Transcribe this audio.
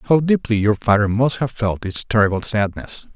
how deeply your father must have felt its terrible sadness.